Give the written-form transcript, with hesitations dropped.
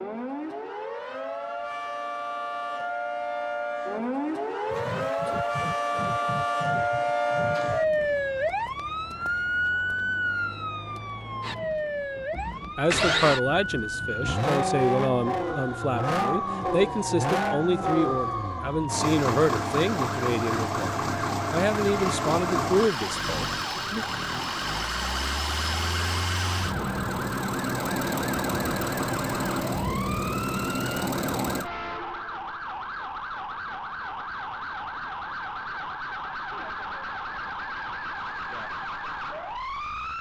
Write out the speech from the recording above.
As for cartilaginous fish, I say when on flat water, they consist of only 3 orders. I haven't seen or heard a thing with Canadian requirement. I haven't even spotted the crew of this boat.